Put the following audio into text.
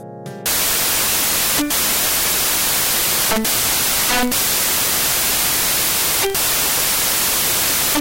(no speech)